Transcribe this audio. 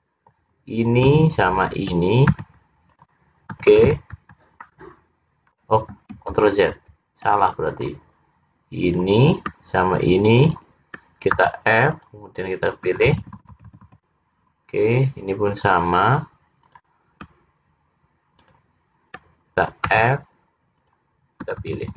ini sama ini. Oke. Oh, Ctrl Z. Salah berarti. Ini sama ini. Kita F, kemudian kita pilih. Oke, ini pun sama. Kita F, kita pilih.